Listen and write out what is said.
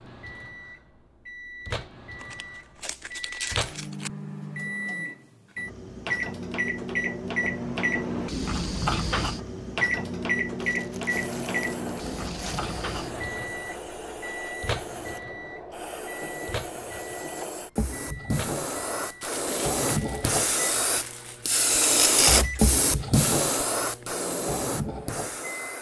(no speech)